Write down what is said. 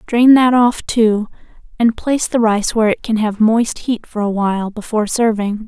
Drain that off too, and place the rice where it can have moist heat for a while before serving.